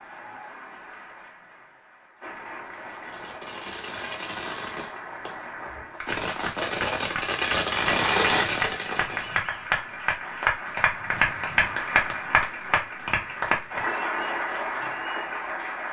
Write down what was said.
(no speech)